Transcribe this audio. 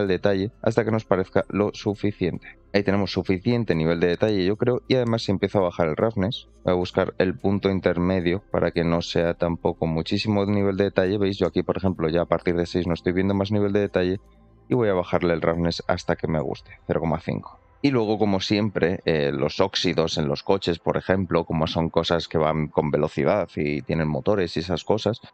el detalle hasta que nos parezca lo suficiente. Ahí tenemos suficiente nivel de detalle, yo creo, y además si empiezo a bajar el roughness, voy a buscar el punto intermedio para que no sea tampoco muchísimo nivel de detalle. Veis, yo aquí por ejemplo ya a partir de 6 no estoy viendo más nivel de detalle y voy a bajarle el roughness hasta que me guste, 0,5. Y luego, como siempre, los óxidos en los coches, por ejemplo, como son cosas que van con velocidad y tienen motores y esas cosas,